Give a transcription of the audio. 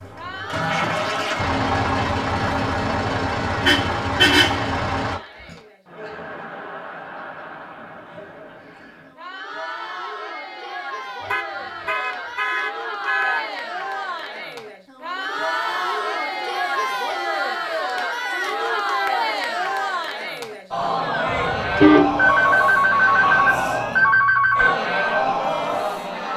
(no speech)